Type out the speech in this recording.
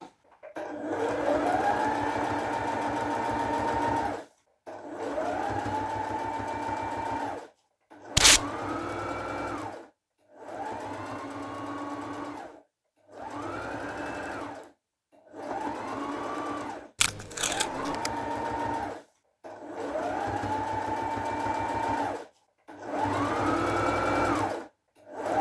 (no speech)